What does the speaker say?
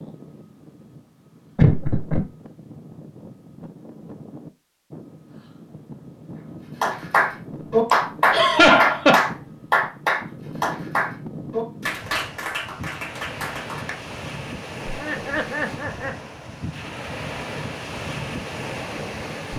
(no speech)